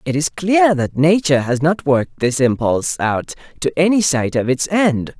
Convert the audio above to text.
It is clear that nature has not worked this impulse out to any sight of its end.